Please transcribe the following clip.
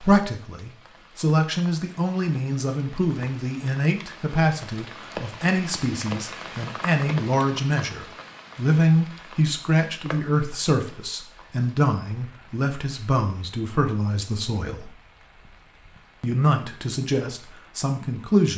Practically, selection is the only means of improving the innate capacity of any species in any large measure. Living, he scratched the earth's surface, and dying, left his bones to fertilize the soil. Unite to suggest some conclusion